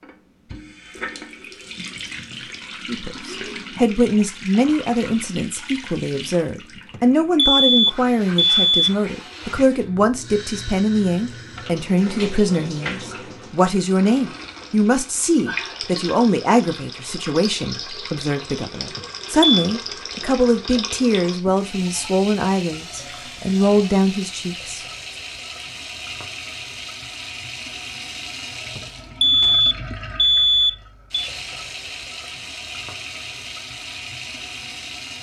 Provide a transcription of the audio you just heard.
had witnessed many other incidents equally absurd, and no one thought of inquiring the detective's motive. The clerk at once dipped his pen in the ink, and turning to the prisoner he asked, "What is your name? You must see that you only aggravate your situation," observed the governor. Suddenly, a couple of big tears welled from his swollen eyelids and rolled down his cheeks.